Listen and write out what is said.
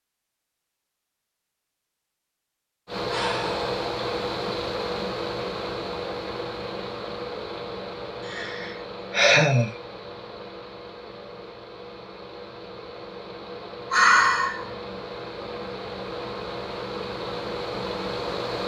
(no speech)